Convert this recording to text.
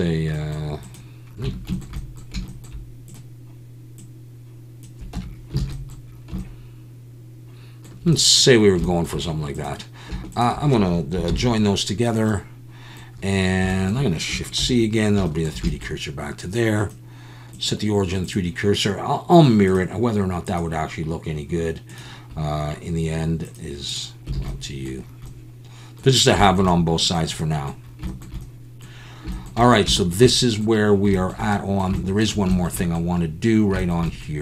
a let's say we were going for something like that. I'm going to join those together, and I'm going to Shift C again. That'll bring the 3D cursor back to there. Set the origin 3D cursor. I'll mirror it. Whether or not that would actually look any good in the end is up to you. But just to have it on both sides for now. All right, so this is where we are at on. There is one more thing I want to do right on here.